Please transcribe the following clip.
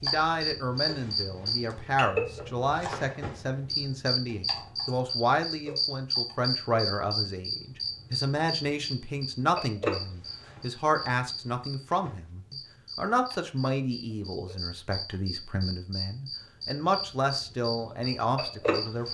He died at Ermenonville, near Paris, July 2nd, 1778, the most widely influential French writer of his age. His imagination paints nothing to him, his heart asks nothing from him. Are not such mighty evils in respect to these primitive men, and much less still any obstacle to their